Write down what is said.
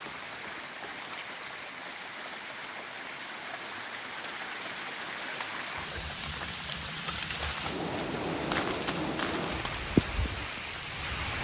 (no speech)